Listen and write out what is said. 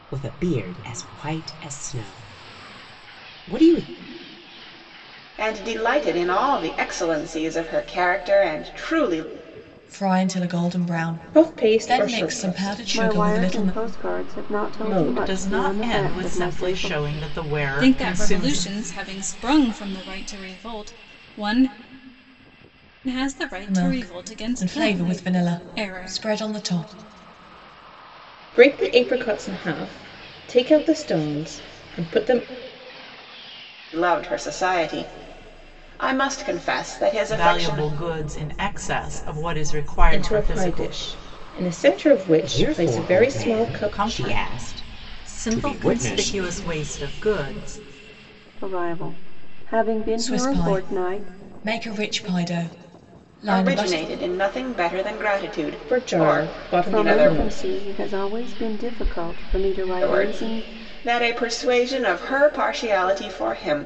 with a beard as white as snow. What do you... And delighted in all the excellencies of her character and truly... Fry until a golden brown. Puff paste then mix some powdered sugar with a little... postcards have not told you much. It does not end with simply showing that the wearer think that revolutions having sprung from the right to revolt, one has the right to revolt against and flavor with vanilla. Error. Spread on the top. Break the apricots in half, take out the stones, and put them... Loved her society. I must confess that his affection... Valuable goods in excess of what is required into a pie dish, in the center of which she placed a very small cup, she asked. Simple, conspicuous waste of goods. Arrival. Having been Swiss here a fortnight... Make a rich pie dough. Originated in nothing better than gratitude. For jar, from infancy, it has always been difficult for me to write anything... That a persuasion of her partiality for him